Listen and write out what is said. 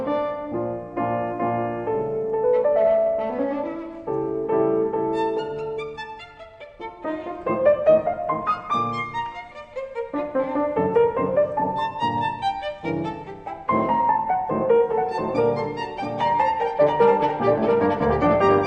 (no speech)